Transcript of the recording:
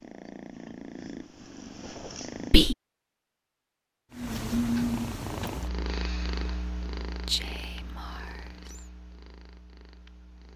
B J